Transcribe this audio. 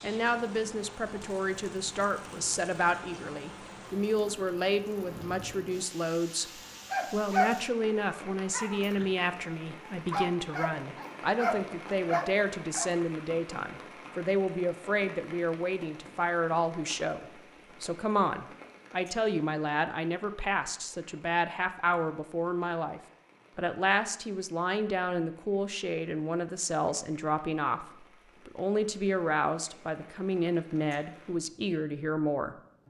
And now the business preparatory to the start was set about eagerly. The mules were laden with much reduced loads. Well, naturally enough, when I see the enemy after me, I begin to run. I don't think that they would dare to descend in the daytime, for they will be afraid that we are waiting to fire at all who show. So come on. I tell you, my lad, I never passed such a bad half-hour before in my life. But at last he was lying down in the cool shade in one of the cells and dropping off, but only to be aroused by the coming in of Ned, who was eager to hear more.